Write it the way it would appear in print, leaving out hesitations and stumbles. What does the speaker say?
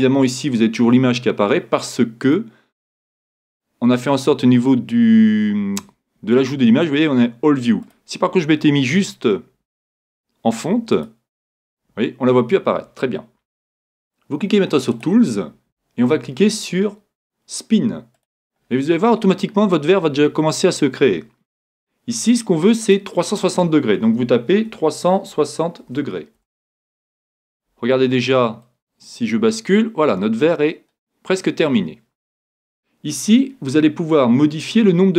Évidemment, ici, vous avez toujours l'image qui apparaît parce que on a fait en sorte au niveau de l'ajout de l'image, vous voyez, on a All View. Si par contre je m'étais mis juste en fonte, vous voyez, on ne la voit plus apparaître. Très bien. Vous cliquez maintenant sur Tools et on va cliquer sur Spin. Et vous allez voir, automatiquement, votre verre va déjà commencer à se créer. Ici, ce qu'on veut, c'est 360 degrés. Donc vous tapez 360 degrés. Regardez déjà, si je bascule, voilà, notre verre est presque terminé. Ici, vous allez pouvoir modifier le nombre de